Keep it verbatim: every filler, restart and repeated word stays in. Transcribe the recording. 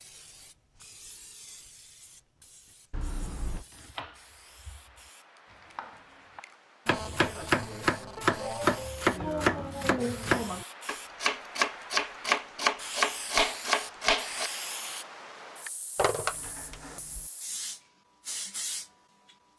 (no speech)